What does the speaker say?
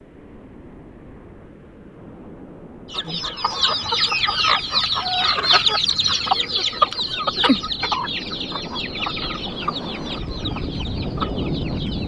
(no speech)